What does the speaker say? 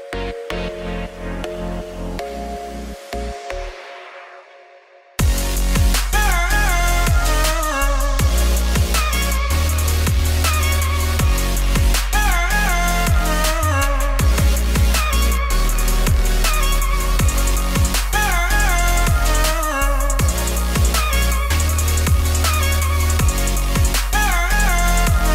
(no speech)